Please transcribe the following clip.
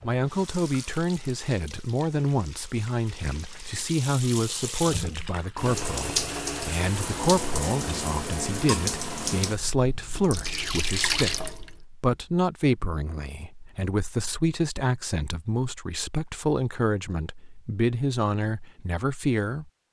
My Uncle Toby turned his head more than once behind him to see how he was supported by the corporal, and the corporal, as often as he did it, gave a slight flourish with his stick, but not vaporingly, and with the sweetest accent of most respectful encouragement, bid his honour never fear,